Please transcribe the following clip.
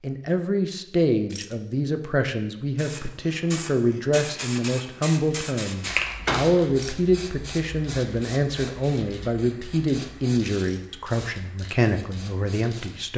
In every stage of these oppressions we have petitioned for redress in the most humble terms. Our repeated petitions have been answered only by repeated injury. Crouching mechanically over the empty stove.